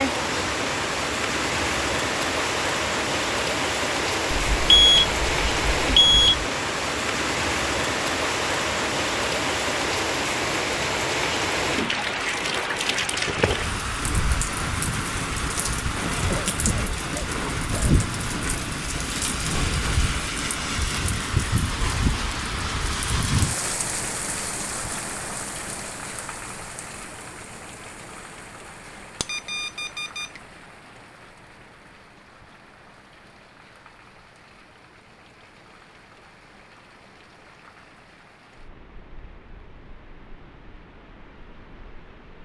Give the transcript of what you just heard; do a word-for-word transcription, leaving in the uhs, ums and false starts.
(no speech)